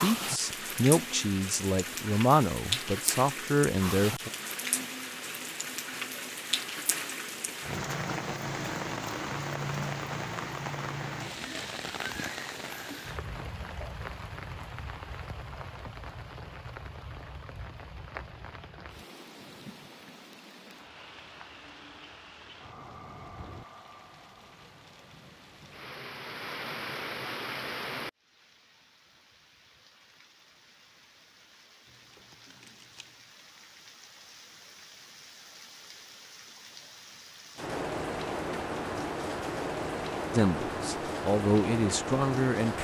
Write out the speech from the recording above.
eats milk cheese like Romano, but softer and therefore resembles, although it is stronger and